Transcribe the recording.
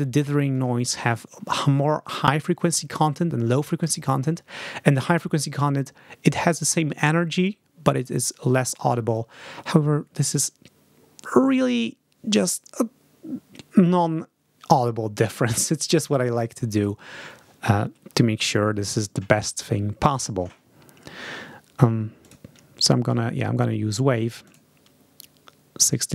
the dithering noise have more high-frequency content and low-frequency content. And the high-frequency content, it has the same energy, but it is less audible. However, this is really just a non-audible difference. It's just what I like to do to make sure this is the best thing possible. So I'm gonna use Wave 16.